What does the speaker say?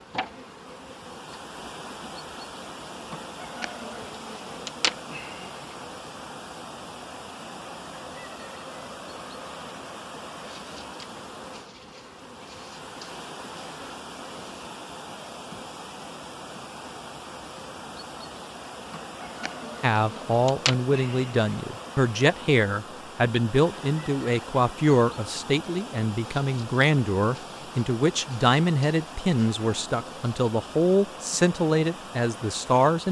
Have all unwittingly done you. Her jet hair had been built into a coiffure of stately and becoming grandeur, into which diamond-headed pins were stuck until the whole scintillated as the stars